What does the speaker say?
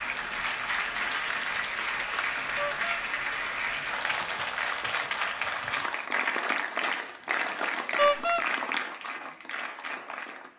(no speech)